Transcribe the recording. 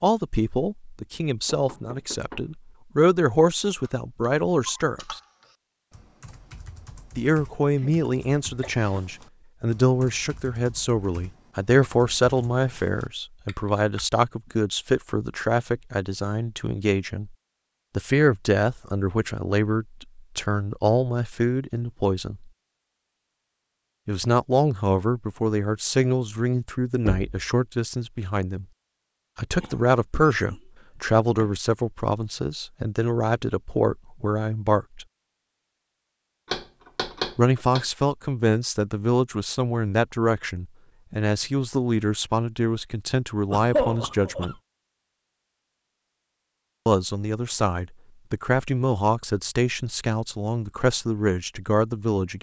All the people, the king himself not excepted, rode their horses without bridle or stirrups. The Iroquois immediately answered the challenge, and the Delawares shook their heads soberly. I therefore settled my affairs, and provided a stock of goods fit for the traffic I designed to engage in. The fear of death, under which I labored, turned all my food into poison. It was not long, however, before they heard signals ringing through the night a short distance behind them. I took the route of Persia, traveled over several provinces, and then arrived at a port, where I embarked. Running Fox felt convinced that the village was somewhere in that direction, and as he was the leader, Spotted Deer was content to rely upon his judgment. On the other side, the crafty Mohawks had stationed scouts along the crest of the ridge to guard the village